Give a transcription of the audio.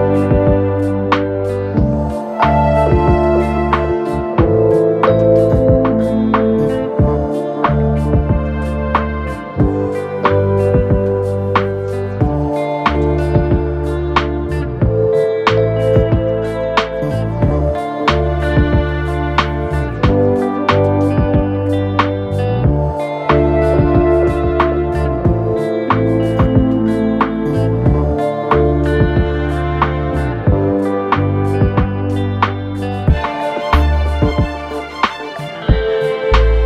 (no speech)